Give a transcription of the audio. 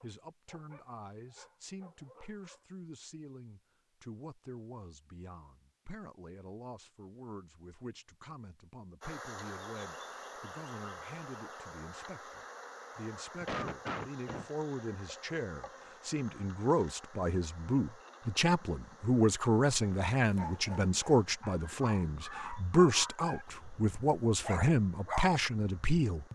His upturned eyes seemed to pierce through the ceiling to what there was beyond. Apparently at a loss for words with which to comment upon the paper he had read, the governor handed it to the inspector. The inspector, leaning forward in his chair, seemed engrossed by his boot. The chaplain, who was caressing the hand which had been scorched by the flames, burst out with what was for him a passionate appeal.